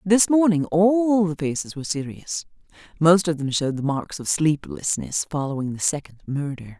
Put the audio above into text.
This morning all the faces were serious. Most of them showed the marks of sleeplessness following the second murder.